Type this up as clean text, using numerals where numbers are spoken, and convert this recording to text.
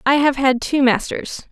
I have had 2 masters.